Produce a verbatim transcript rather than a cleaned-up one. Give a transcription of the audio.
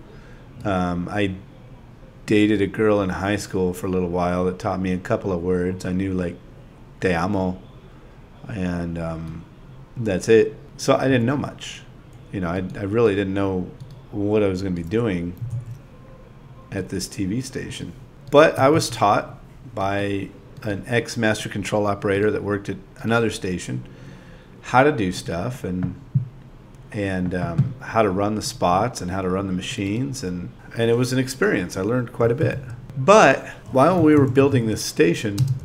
Um, I dated a girl in high school for a little while that taught me a couple of words. I knew like te amo, and um, that's it. So I didn't know much. You know, I, I really didn't know what I was going to be doing at this T V station. But I was taught by an ex-master control operator that worked at another station how to do stuff, and and um, how to run the spots and how to run the machines, and and it was an experience. I learned quite a bit. But while we were building this station,